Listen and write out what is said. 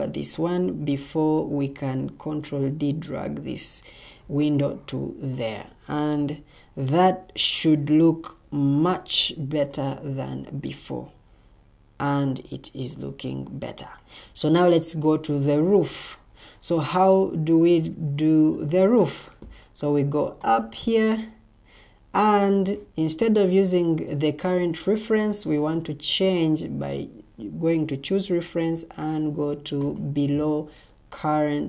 this one before we can Control D drag this window to there, and that should look much better than before, and it is looking better. So now let's go to the roof. So how do we do the roof? So we go up here, and instead of using the current reference, we want to change by going to choose reference and go to below current